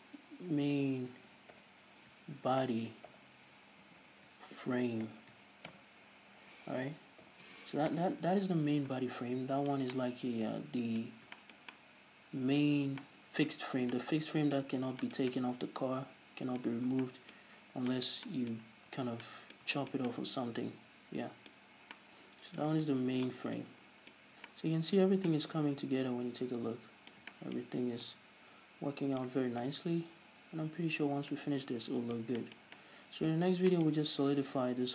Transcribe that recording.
main body frame. Alright, so that is the main body frame. That one is like the main fixed frame, the fixed frame that cannot be taken off the car, cannot be removed unless you kind of chop it off or something. Yeah, so that one is the main frame. So you can see everything is coming together when you take a look. Everything is working out very nicely, and I'm pretty sure once we finish this, it will look good. So in the next video, we just solidify this